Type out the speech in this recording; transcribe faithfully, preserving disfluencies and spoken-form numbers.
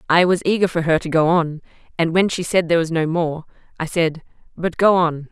I was eager for her to go on, and when she said there was no more, I said, "But go on."